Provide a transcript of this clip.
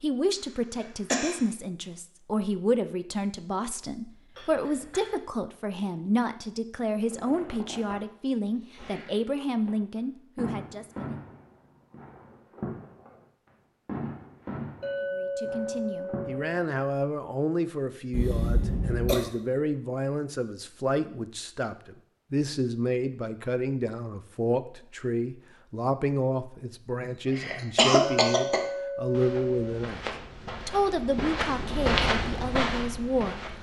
He wished to protect his business interests, or he would have returned to Boston, for it was difficult for him not to declare his own patriotic feeling that Abraham Lincoln, who had just been to continue. He ran, however, only for a few yards, and it was the very violence of his flight which stopped him. This is made by cutting down a forked tree, lopping off its branches, and shaping it a little with an axe. Told of the Blue Cockade that the other girls wore,